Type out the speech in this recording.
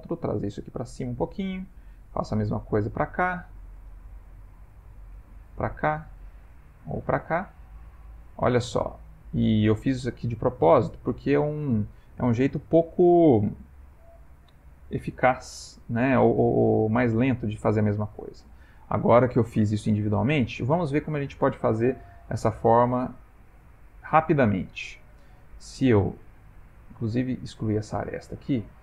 trazer isso aqui para cima um pouquinho, faço a mesma coisa para cá, ou para cá. Olha só, e eu fiz isso aqui de propósito porque é um jeito pouco eficaz, né? ou mais lento de fazer a mesma coisa. Agora que eu fiz isso individualmente, vamos ver como a gente pode fazer essa forma rapidamente. Se eu, inclusive, excluir essa aresta aqui,